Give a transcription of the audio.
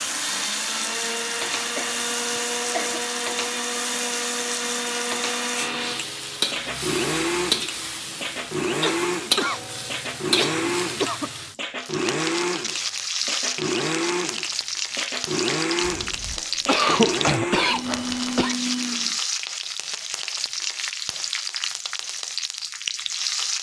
(no speech)